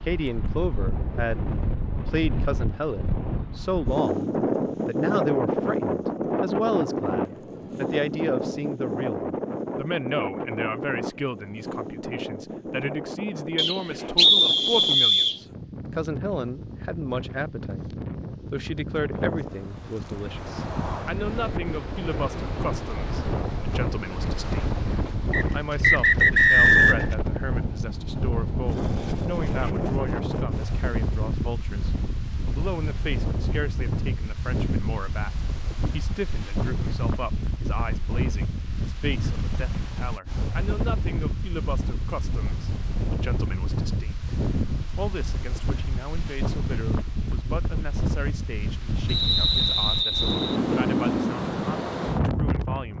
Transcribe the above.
Katie and Clover had played Cousin Helen so long that now they were frightened, as well as glad, at the idea of seeing the real one. The men know, and they are very skilled in these computations, that it exceeds the enormous total of 40 millions. Cousin Helen hadn't much appetite, though she declared everything was delicious. I know nothing of filibuster customs, the gentleman was disdainful. I myself had the tale spread that the hermit possessed a store of gold, knowing that would draw your scum as carrion draws vultures. A blow in the face would scarcely have taken the Frenchman more aback. He stiffened and drew himself up, his eyes blazing, his face of a deathly pallor. I know nothing of filibuster customs, the gentleman was disdainful. All this, against which he now inveighed so bitterly, was but a necessary stage in the shaking of his odds destiny, guided by the sound of conflict which grew in volume